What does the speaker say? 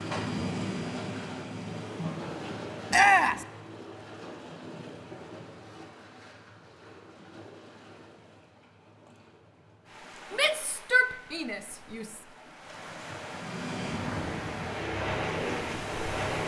Ass! Mr. Penis, you